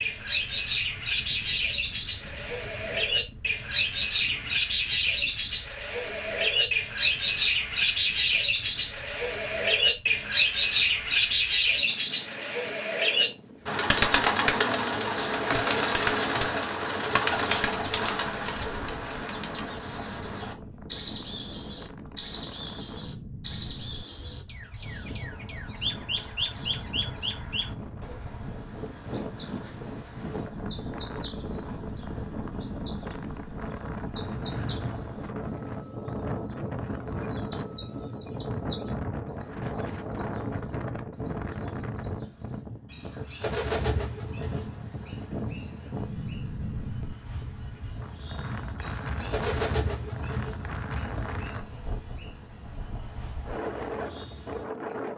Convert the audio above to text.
(no speech)